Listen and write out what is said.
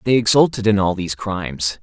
They exulted in all these crimes.